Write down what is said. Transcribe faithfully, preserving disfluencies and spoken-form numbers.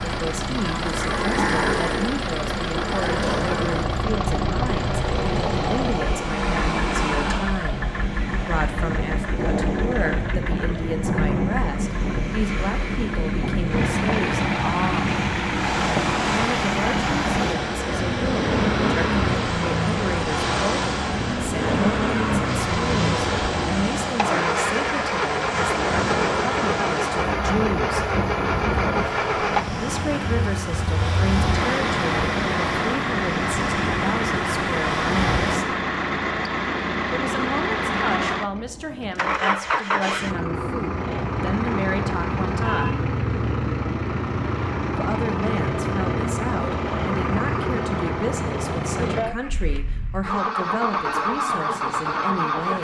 Those scheme was suggested that neutrals be employed in neighboring fields and mines, and Indians might have easier time. Brought from Africa to work that the Indians might rest, these black people became the slaves of all. One of the large incidents is a room which are the operators work, ceremonies, and schools, and these things are as sacred to them as the Ark of the Covenant was to the Jews. This great river system drains a territory of over three hundred sixty thousand square miles. There was a moment's hush while Mister Hammond asked a blessing on the food. Then the merry talk went on. The other lands found this out and did not care to do business with such a country or help develop its resources in any way.